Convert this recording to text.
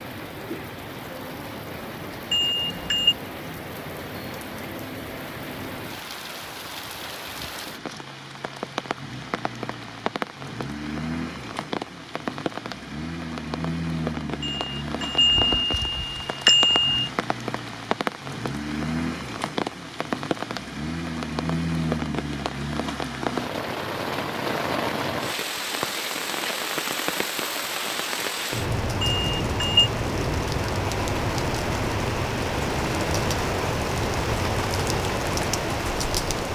(no speech)